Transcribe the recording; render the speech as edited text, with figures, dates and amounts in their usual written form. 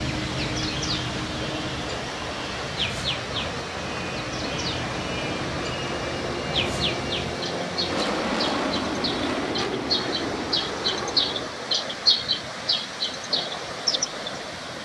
(no speech)